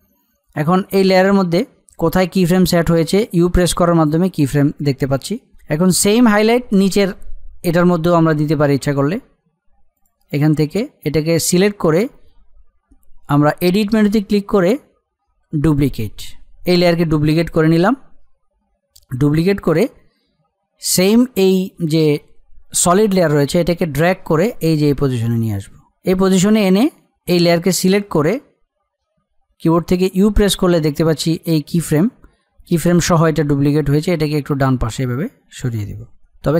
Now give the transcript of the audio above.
এখন এই লেয়ারের মধ্যে কোথায় কি ফ্রেম সেট হয়েছে ইউ প্রেস করার মাধ্যমে কি ফ্রেম দেখতে পাচ্ছি। এখন সেম হাইলাইট নিচের এটার মধ্যেও আমরা দিতে পারি ইচ্ছা করলে। এখান থেকে এটাকে সিলেক্ট করে আমরা এডিট মেনুতে ক্লিক করে ডুপ্লিকেট, এই লেয়ারকে ডুপ্লিকেট করে নিলাম। ডুপ্লিকেট করে সেম এই যে সলিড লেয়ার রয়েছে এটাকে ড্র্যাগ করে এই যে এই পজিশনে নিয়ে আসবো। এই পজিশনে এনে এই লেয়ারকে সিলেক্ট করে কিবোর্ড থেকে ইউ প্রেস করলে দেখতে পাচ্ছি এই কি ফ্রেম সহ এটা ডুপ্লিকেট হয়েছে। এটাকে একটু ডান পাশে এভাবে সরিয়ে দেব। তবে